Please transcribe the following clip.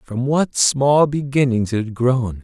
From what small beginnings it had grown.